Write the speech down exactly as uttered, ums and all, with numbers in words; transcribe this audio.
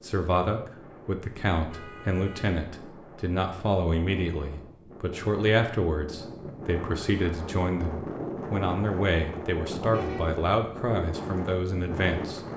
Servadac, with the count and lieutenant, did not follow immediately, but shortly afterwards they proceeded to join them. When on their way, they were startled by loud cries from those in advance.